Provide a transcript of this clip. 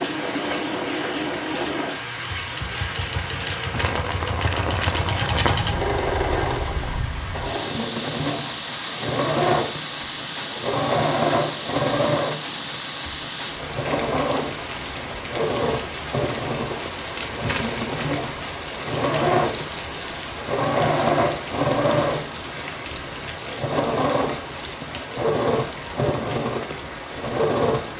(no speech)